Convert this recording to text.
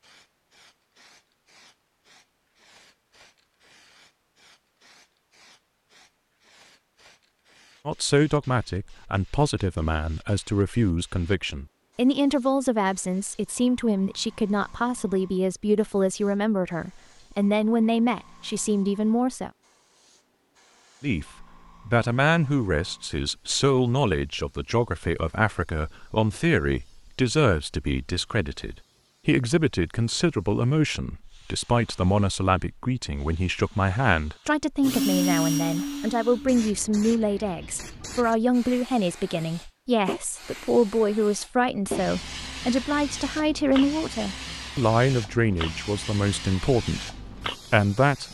Not so dogmatic and positive a man as to refuse conviction. In the intervals of absence, it seemed to him that she could not possibly be as beautiful as he remembered her, and then when they met, she seemed even more so. Belief that a man who rests his sole knowledge of the geography of Africa on theory deserves to be discredited. He exhibited considerable emotion, despite the monosyllabic greeting when he shook my hand. Try to think of me now and then, and I will bring you some new laid eggs, for our young blue hen is beginning. Yes, the poor boy who was frightened so, and obliged to hide here in the water. The line of drainage was the most important, and that